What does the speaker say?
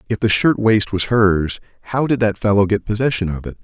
If the shirt waist was hers, how did that fellow get possession of it?